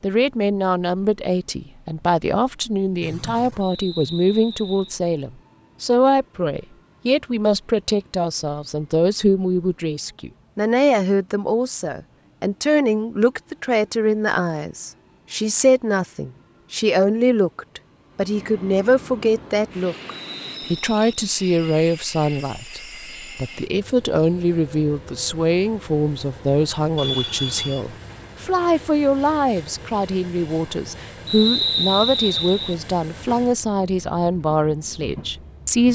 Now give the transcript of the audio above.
The red men now numbered 80, and by the afternoon the entire party was moving towards Salem. So I pray, yet we must protect ourselves and those whom we would rescue." Nanea heard them also, and turning, looked the traitor in the eyes. She said nothing, she only looked, but he could never forget that look. He tried to see a ray of sunlight, but the effort only revealed the swaying forms of those hung on Witches' Hill. "Fly for your lives!" cried Henry Waters, who, now that his work was done, flung aside his iron bar and sledge, seized